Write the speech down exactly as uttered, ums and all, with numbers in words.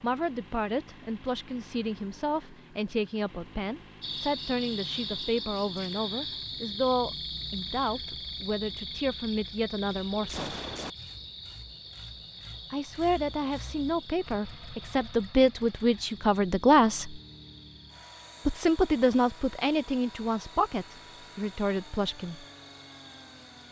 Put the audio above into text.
Mavra departed, and Plushkin, seating himself and taking up a pen, sat turning the sheet of paper over and over, as though in doubt whether to tear from it yet another morsel. "I swear that I have seen no paper except the bit with which you covered the glass." "But sympathy does not put anything into one's pocket," retorted Plushkin.